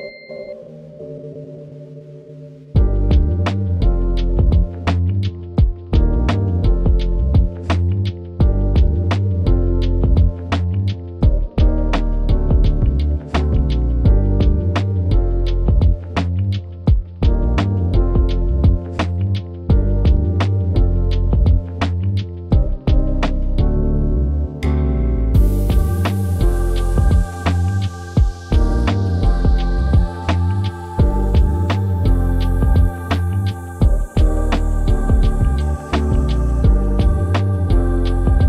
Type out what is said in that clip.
(no speech)